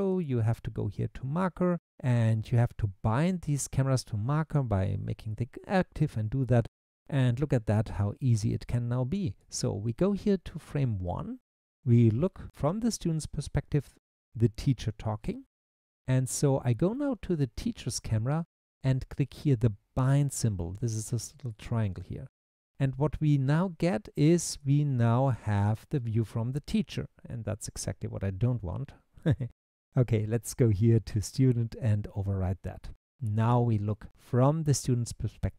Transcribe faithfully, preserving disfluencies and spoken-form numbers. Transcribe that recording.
So you have to go here to marker, and you have to bind these cameras to marker by making them active and do that. And look at that, how easy it can now be. So we go here to frame one. We look from the student's perspective, the teacher talking. And so I go now to the teacher's camera and click here the bind symbol. This is this little triangle here. And what we now get is we now have the view from the teacher. And that's exactly what I don't want. Okay, let's go here to student and override that. Now we look from the student's perspective.